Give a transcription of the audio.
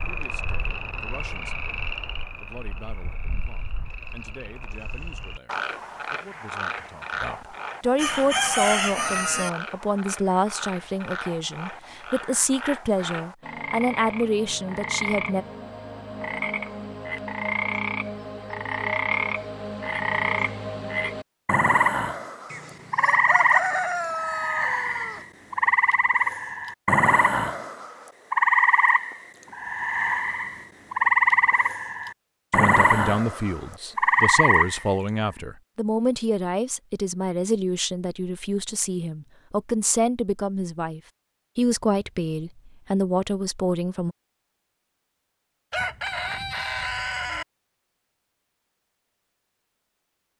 previous day, the Russians spoke. The bloody battle had been fought, and today the Japanese were there. But what was not to talk about? Dory-Ford saw her concern upon this last trifling occasion with a secret pleasure and an admiration that she had never. Down the fields, the sowers following after. The moment he arrives, it is my resolution that you refuse to see him, or consent to become his wife. He was quite pale, and the water was pouring from